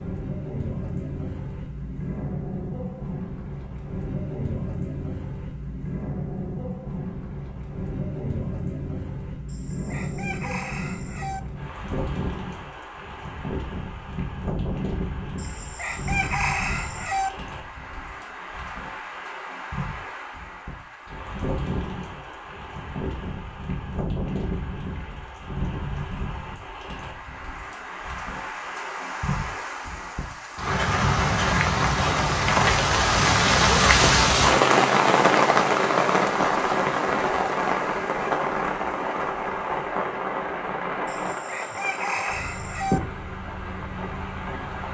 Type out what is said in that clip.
(no speech)